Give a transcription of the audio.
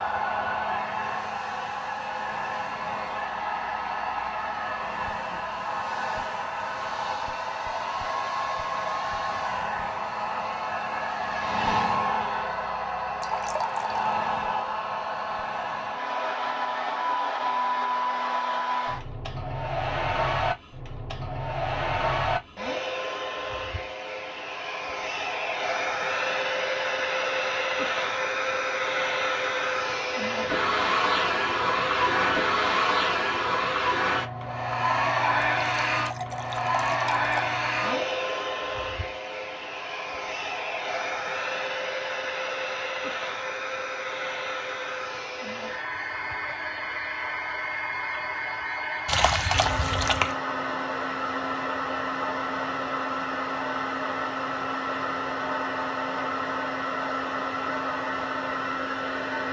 (no speech)